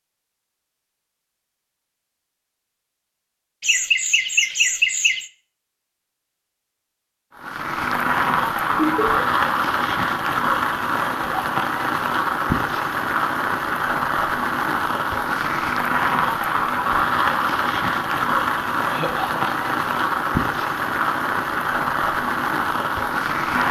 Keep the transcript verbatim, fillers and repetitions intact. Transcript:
(no speech)